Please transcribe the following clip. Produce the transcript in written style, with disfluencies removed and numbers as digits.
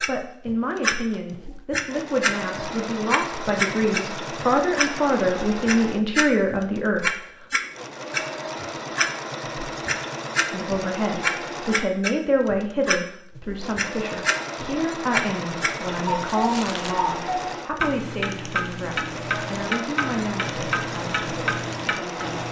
But, in my opinion, this liquid mass would be lost by degrees farther and farther within the interior of the Earth and overhead, which had made their way hither through some fissure. Here I am, what I may call my log, happily saved from the wreck, and I resume my narrative as before.